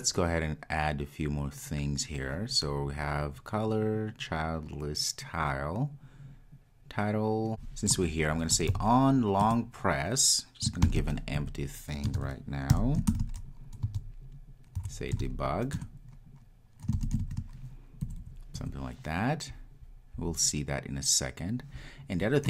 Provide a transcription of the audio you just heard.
Let's go ahead and add a few more things here. So we have color, childless tile, title. Since we're here, I'm going to say on long press. Just going to give an empty thing right now. Say debug. Something like that. We'll see that in a second. And the other thing